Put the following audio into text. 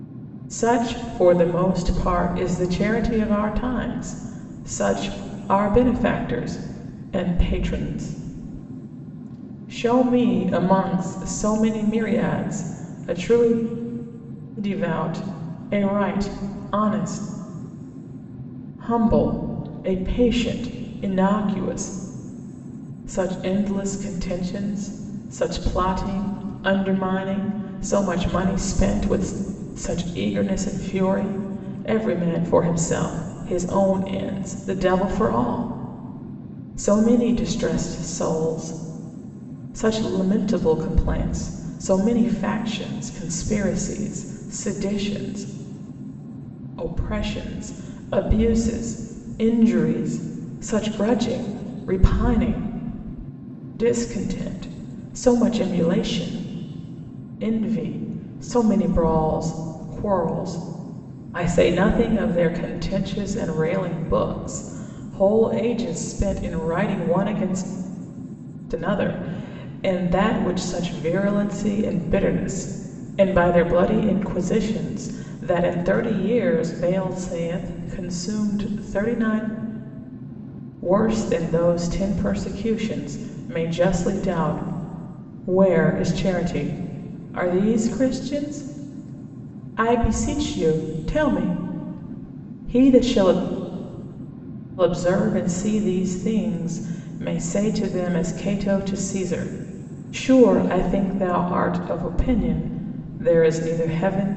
Such for the most part is the charity of our times, such our benefactors and patrons. Show me amongst so many myriads a truly devout, a right, honest, humble, a patient, innocuous. Such endless contentions, such plotting, undermining, so much money spent with such eagerness and fury, every man for himself, his own ends, the devil for all. So many distressed souls, such lamentable complaints, so many factions, conspiracies, seditions, oppressions, abuses, injuries, such grudging, repining, discontent, so much emulation, envy, so many brawls, quarrels. I say nothing of their contentious and railing books, whole ages spent in writing one against another, and that with such virulency and bitterness, and by their bloody inquisitions, that in 30 years, Baal saith, consumed 39, worse than those 10 persecutions, may justly doubt, where is charity? Are these Christians? I beseech you, tell me. He that shall observe and see these things may say to them as Cato to Caesar, Sure, I think thou art of opinion, there is neither heaven